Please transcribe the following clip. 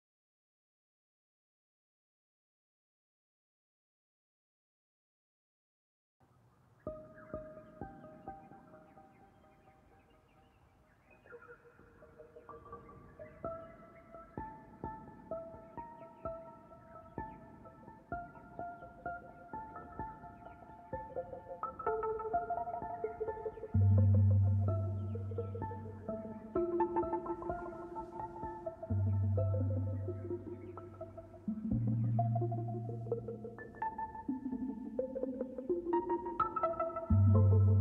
(no speech)